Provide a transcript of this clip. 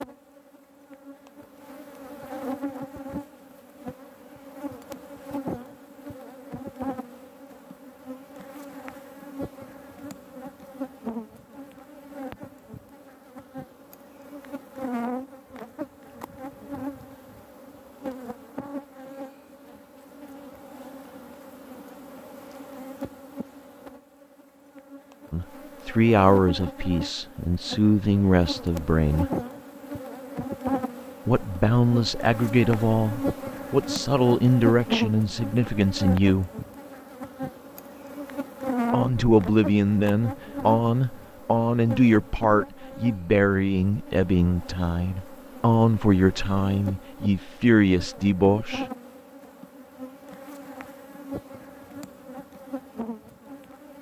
3 hours of peace and soothing rest of brain. What boundless aggregate of all, what subtle indirection and significance in you. On to oblivion then, on, and do your part, ye burying, ebbing tide. On for your time, ye furious debauch.